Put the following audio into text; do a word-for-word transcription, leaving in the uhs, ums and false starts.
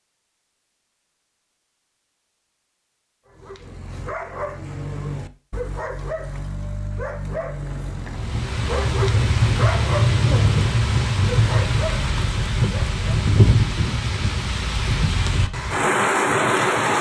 (no speech)